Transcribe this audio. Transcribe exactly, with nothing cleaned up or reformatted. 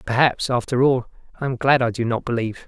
Perhaps, after all, I am glad I do not believe.